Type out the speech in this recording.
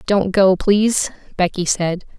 "Don't go, please," Becky said.